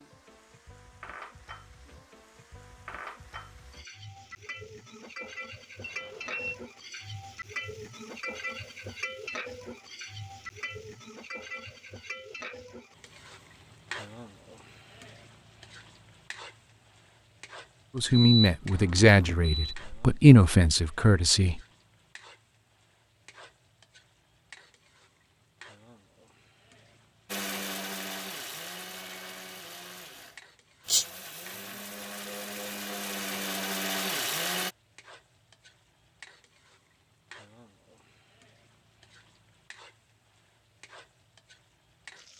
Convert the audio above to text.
Those whom he met with exaggerated but inoffensive courtesy.